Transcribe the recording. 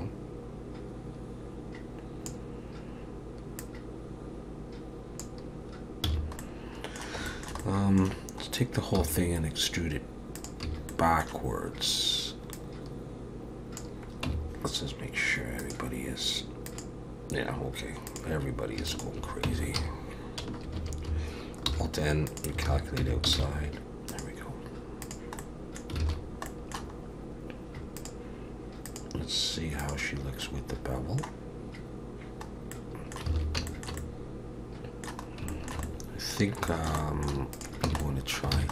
Let's take the whole thing and extrude it backwards. Let's just make sure everybody is, yeah, okay. Everybody is going crazy. Alt-N, recalculate outside. There we go. Let's see how she looks with the bevel. I think I'm going to try